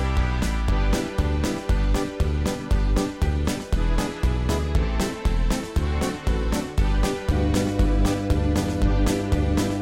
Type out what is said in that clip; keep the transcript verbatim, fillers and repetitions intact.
(no speech)